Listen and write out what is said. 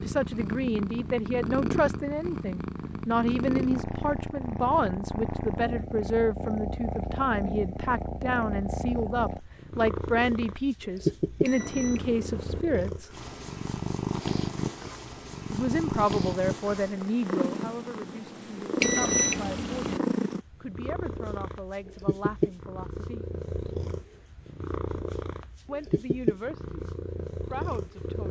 to such a degree, indeed, that he had no trust in anything, not even in his parchment bonds, which, the better to preserve from the tooth of time, he had packed down and sealed up, like brandy peaches, in a tin case of spirits. It was improbable, therefore, that a negro, however reduced to his stomach by a forgery, could be ever thrown off the legs of a laughing philosophy. Went to the university. Crowds of